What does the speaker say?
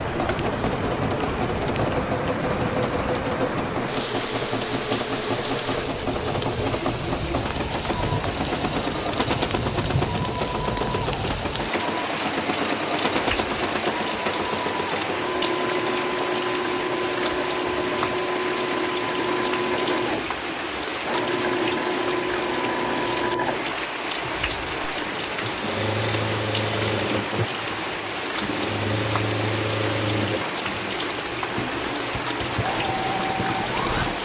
(no speech)